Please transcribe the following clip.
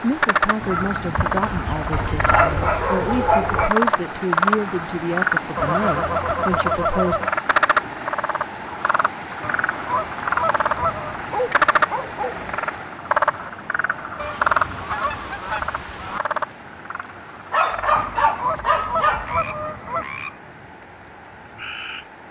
Mrs. Packard must have forgotten all this display, or at least had supposed it to have yielded to the efforts of the maid when she proposed